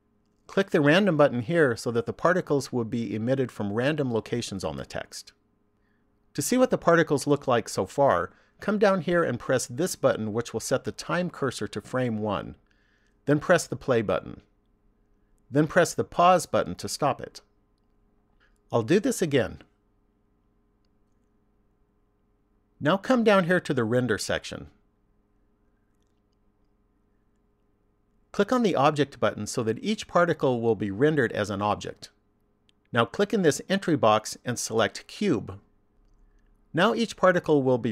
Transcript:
Click the Random button here so that the particles will be emitted from random locations on the text. To see what the particles look like so far, come down here and press this button, which will set the time cursor to frame 1. Then press the play button. Then press the pause button to stop it. I'll do this again. Now come down here to the render section. Click on the object button so that each particle will be rendered as an object. Now click in this entry box and select Cube. Now each particle will be